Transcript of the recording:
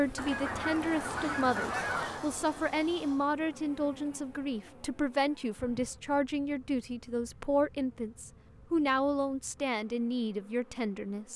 to be the tenderest of mothers, will suffer any immoderate indulgence of grief to prevent you from discharging your duty to those poor infants who now alone stand in need of your tenderness.